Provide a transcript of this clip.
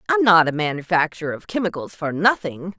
I'm not a manufacturer of chemicals for nothing.